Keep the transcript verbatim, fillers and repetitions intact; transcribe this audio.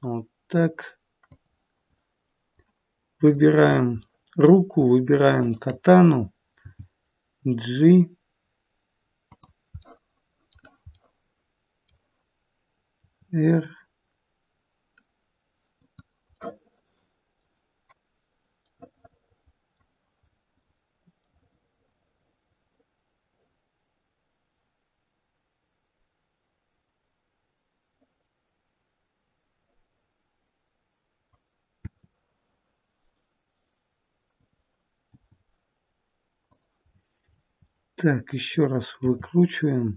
Вот так. Выбираем руку, выбираем катану, G. R. Так, еще раз выкручиваем.